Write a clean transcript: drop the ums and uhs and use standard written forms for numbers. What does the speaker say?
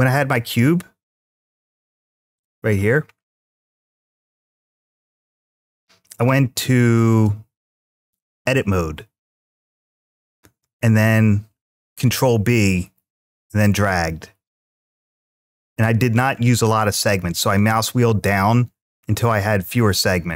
when I had my cube right here, I went to edit mode and then Control B and then dragged. And I did not use a lot of segments. So I mouse wheeled down until I had fewer segments.